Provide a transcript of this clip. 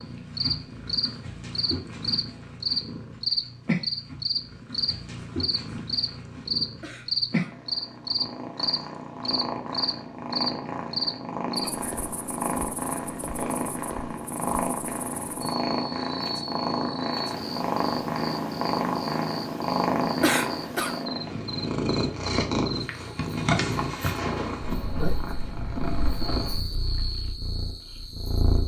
(no speech)